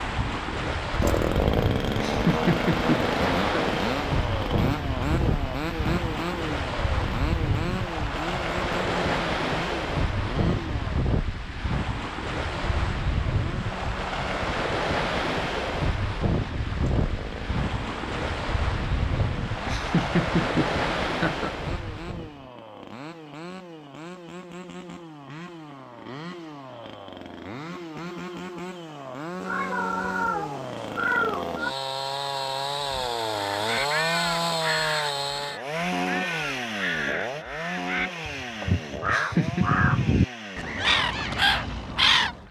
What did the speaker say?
(no speech)